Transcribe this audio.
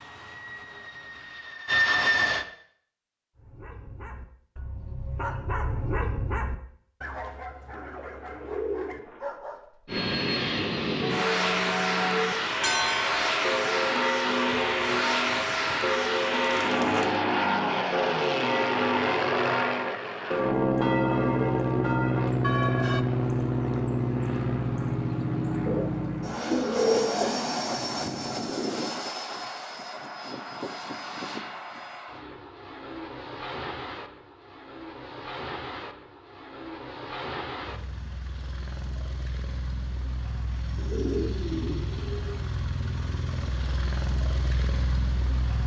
(no speech)